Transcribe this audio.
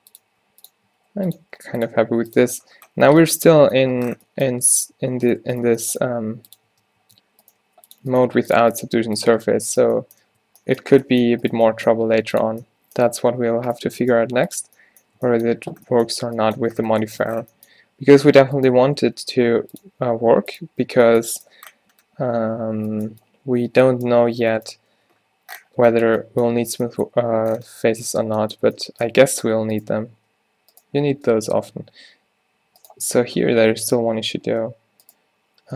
I'm kind of happy with this. Now we're still in this mode without subdivision surface, so it could be a bit more trouble later on. That's what we'll have to figure out next, whether it works or not with the modifier. Because we definitely want it to work, because we don't know yet whether we'll need smooth faces or not, but I guess we'll need them. You need those often. So here there's still one issue though.